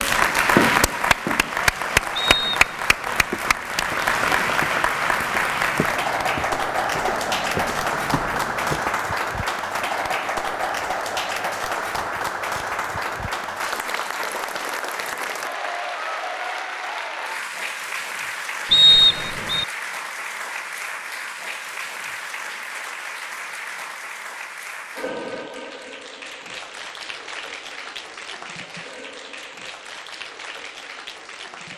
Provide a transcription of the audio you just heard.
(no speech)